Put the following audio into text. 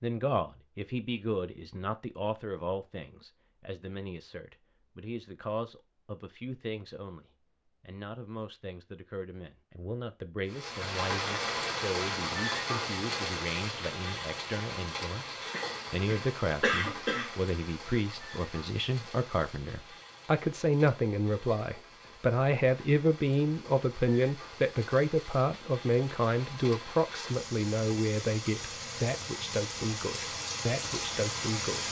Then God, if he be good, is not the author of all things, as the many assert, but he is the cause of a few things only, and not of most things that occur to men. And will not the bravest and wisest soul be least confused if arranged by any external influence? Any of the craftsmen, whether he be priest, or physician, or carpenter? I could say nothing in reply, but I have ever been of opinion that the greater part of mankind do approximately know where they get that which does them good.